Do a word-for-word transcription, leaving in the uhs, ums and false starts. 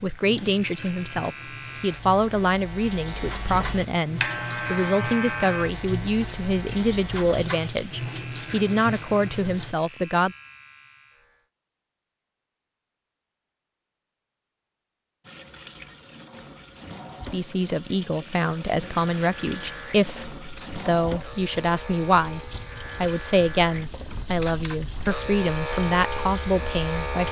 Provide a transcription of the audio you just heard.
With great danger to himself, he had followed a line of reasoning to its proximate end. The resulting discovery he would use to his individual advantage. He did not accord to himself the god. Species of eagle found as common refuge. If, though, you should ask me why, I would say again, I love you. For freedom from that possible pain by